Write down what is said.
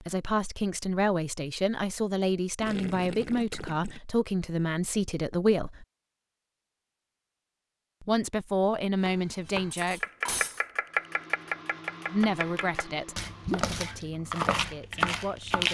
As I passed Kingston railway station, I saw the lady standing by a big motor car talking to the man seated at the wheel. Once before, in a moment of danger, never regretted it. A cup of tea and some biscuits, and his watch showed